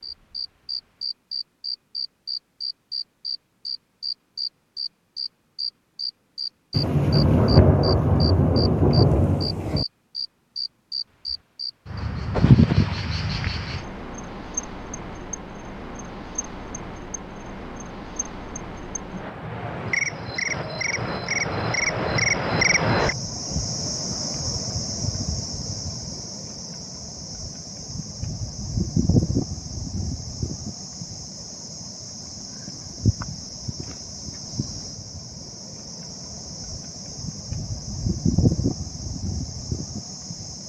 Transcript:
(no speech)